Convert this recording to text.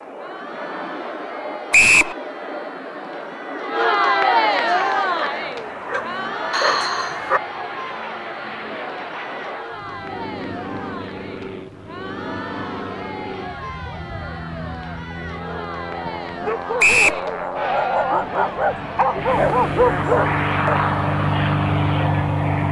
(no speech)